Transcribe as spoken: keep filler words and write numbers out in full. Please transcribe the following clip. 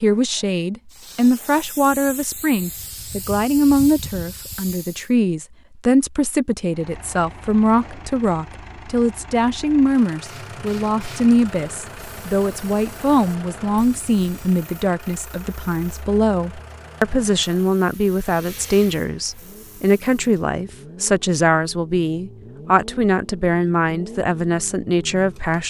Here was shade, and the fresh water of a spring that, gliding among the turf under the trees, thence precipitated itself from rock to rock till its dashing murmurs were lost in the abyss, though its white foam was long seen amid the darkness of the pines below. Our position will not be without its dangers. In a country life, such as ours will be, ought we not to bear in mind the evanescent nature of passion